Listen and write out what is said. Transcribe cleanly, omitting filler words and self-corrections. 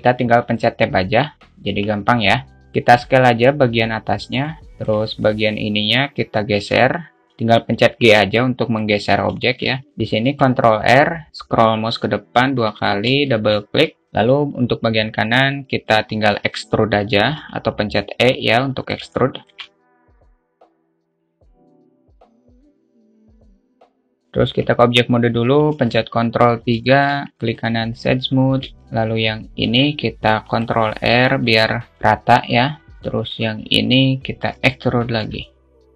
Kita tinggal pencet tab aja, jadi gampang ya. Kita scale aja bagian atasnya, terus bagian ininya kita geser. Tinggal pencet G aja untuk menggeser objek ya. Di sini Ctrl R, scroll mouse ke depan 2 kali, double klik. Lalu untuk bagian kanan kita tinggal extrude aja atau pencet E ya untuk extrude. Terus kita ke objek mode dulu, pencet Ctrl 3, klik kanan Set Smooth. Lalu yang ini kita Ctrl R biar rata ya. Terus yang ini kita extrude lagi.